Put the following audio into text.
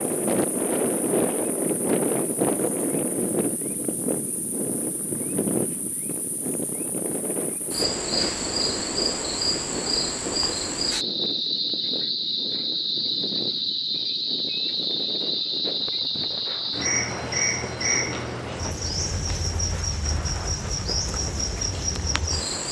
(no speech)